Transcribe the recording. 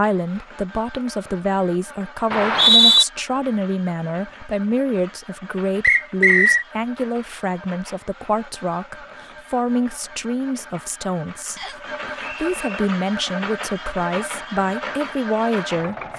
island, the bottoms of the valleys are covered in an extraordinary manner by myriads of great, loose, angular fragments of the quartz rock, forming streams of stones. These have been mentioned with surprise by every voyager,